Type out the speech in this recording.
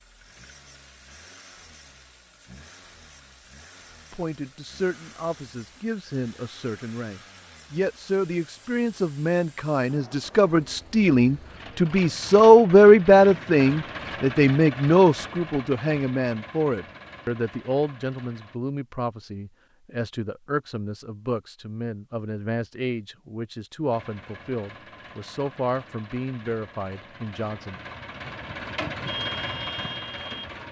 appointed to certain offices gives him a certain rank. Yet, sir, the experience of mankind has discovered stealing to be so very bad a thing that they make no scruple to hang a man for it. That the old gentleman's gloomy prophecy as to the irksomeness of books to men of an advanced age, which is too often fulfilled, was so far from being verified in Johnson.